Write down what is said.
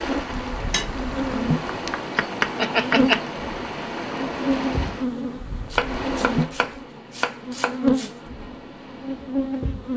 (no speech)